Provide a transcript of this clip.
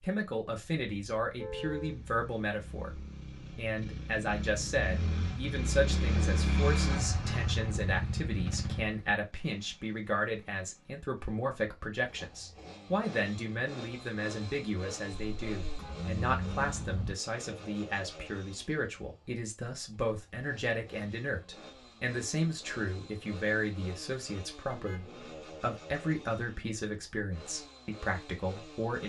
Chemical affinities are a purely verbal metaphor. And, as I just said, even such things as forces, tensions, and activities can, at a pinch, be regarded as anthropomorphic projections. Why then do men leave them as ambiguous as they do, and not class them decisively as purely spiritual? It is thus both energetic and inert. And the same is true, if you vary the associates properly, of every other piece of experience, be practical or